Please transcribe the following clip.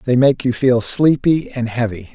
They make you feel sleepy and heavy.